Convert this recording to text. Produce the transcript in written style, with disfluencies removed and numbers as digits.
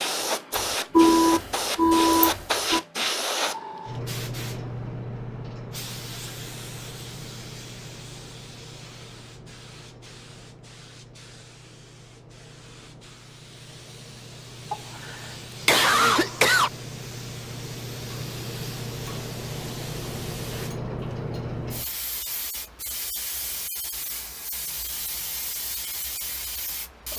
(no speech)